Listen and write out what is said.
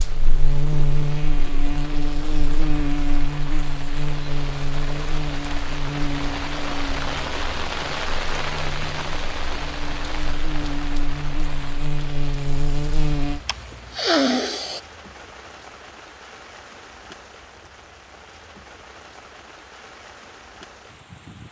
(no speech)